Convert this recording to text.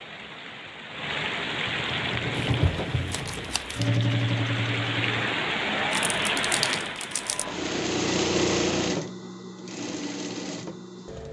(no speech)